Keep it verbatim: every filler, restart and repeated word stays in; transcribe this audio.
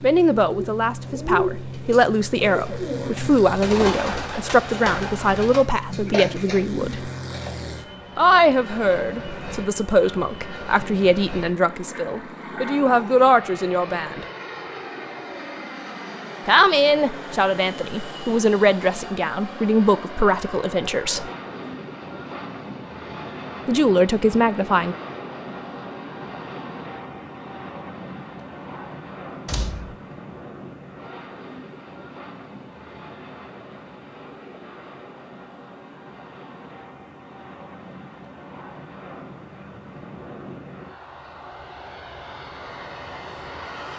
Bending the bow with the last of his power, he let loose the arrow, which flew out of the window and struck the ground beside a little path at the edge of the greenwood. "I have heard," said the supposed monk, after he had eaten and drunk his fill, "that you have good archers in your band." "Come in," shouted Anthony, who was in a red dressing gown, reading a book of piratical adventures. The jeweler took his magnifying